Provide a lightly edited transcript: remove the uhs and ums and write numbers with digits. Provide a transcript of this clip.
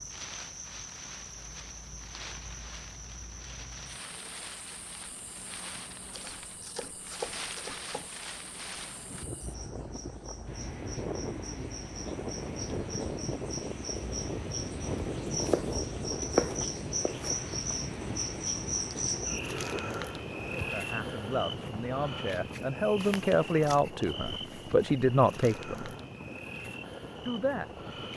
Gloves from the armchair and held them carefully out to her, but she did not take them. Do that,